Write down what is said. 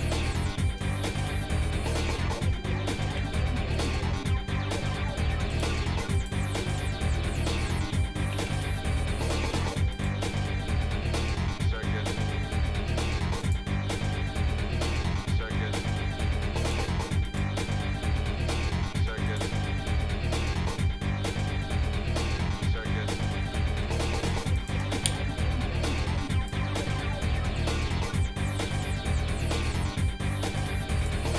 (no speech)